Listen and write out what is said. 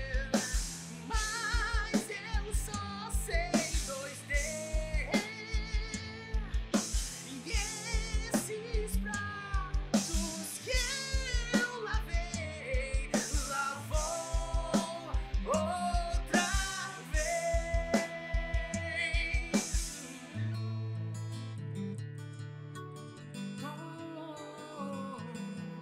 Mas eu só sei 2D. E esses pratos que eu lavei, lavou outra vez.